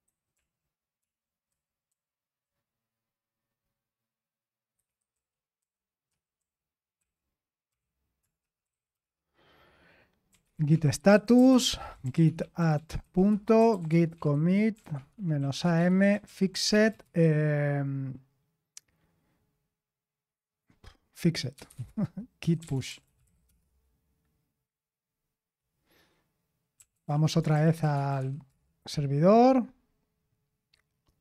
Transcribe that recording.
Git status, git add punto, git commit, -am, fixed, fixed, git push. Vamos otra vez al servidor.